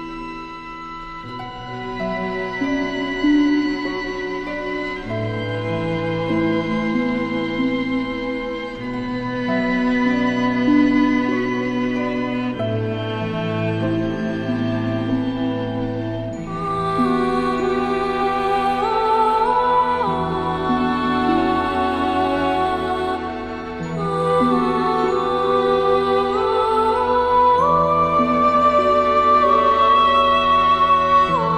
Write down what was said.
(no speech)